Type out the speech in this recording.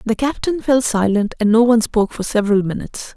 The captain fell silent and no one spoke for several minutes.